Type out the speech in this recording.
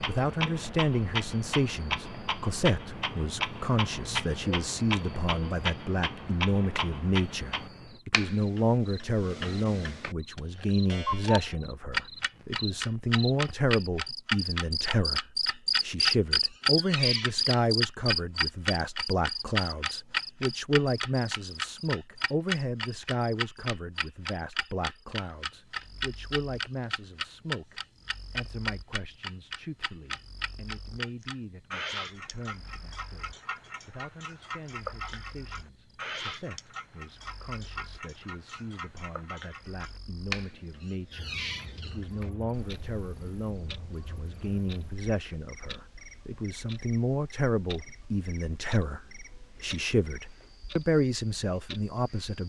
Without understanding her sensations, Cosette was conscious that she was seized upon by that black enormity of nature. It was no longer terror alone which was gaining possession of her. It was something more terrible even than terror. She shivered. Overhead, the sky was covered with vast black clouds, which were like masses of smoke. Overhead, the sky was covered with vast black clouds, which were like masses of smoke. Answer my questions truthfully, and it may be that we shall return to that place. Without understanding her sensations, Cosette was conscious that she was seized upon by that black enormity of nature. It was no longer terror alone which was gaining possession of her. It was something more terrible even than terror. She shivered. He buries himself in the opposite of